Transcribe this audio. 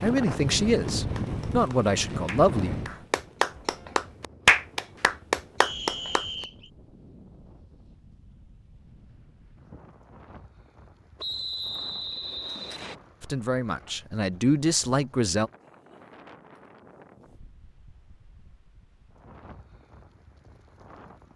I really think she is. Not what I should call lovely. Very much, and I do dislike Grizel.